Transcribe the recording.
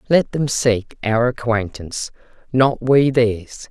Let them seek our acquaintance, not we theirs.